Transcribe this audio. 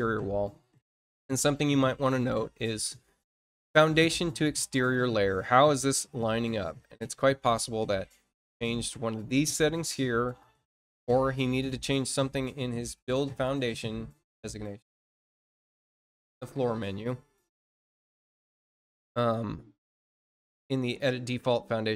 exterior wall. And something you might want to note is foundation to exterior layer. How is this lining up? And it's quite possible that he changed one of these settings here, or he needed to change something in his build foundation designation, the floor menu, in the edit default foundation